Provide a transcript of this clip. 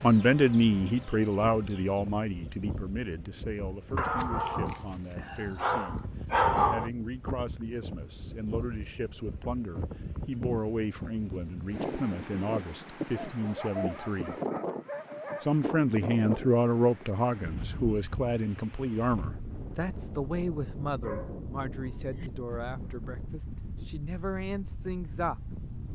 On bended knee, he prayed aloud to the Almighty to be permitted to sail the first English ship on that fair sea, and having recrossed the isthmus and loaded his ships with plunder, he bore away for England and reached Plymouth in August, 1573. Some friendly hand threw out a rope to Hawkins, who was clad in complete armor. "That's the way with Mother," Marjorie said to Dora after breakfast. "She never hands things up."